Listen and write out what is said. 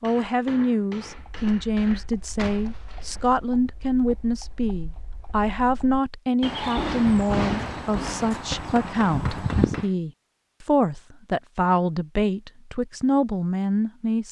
O heavy news, King James did say, Scotland can witness be. I have not any captain more of such account as he. Forth, that foul debate twixt noble men may